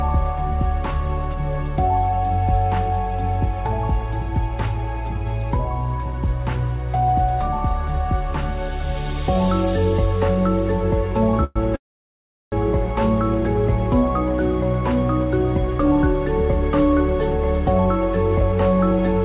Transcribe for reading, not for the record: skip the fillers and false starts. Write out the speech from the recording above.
(no speech)